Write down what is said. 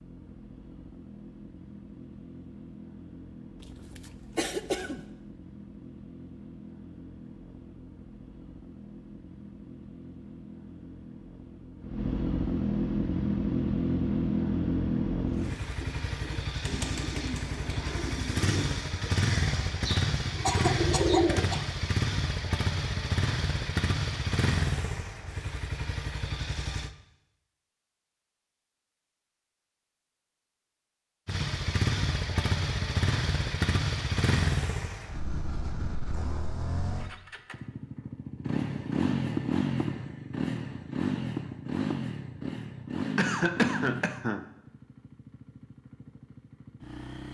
(no speech)